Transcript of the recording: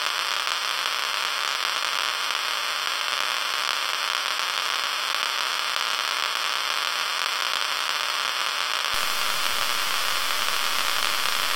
(no speech)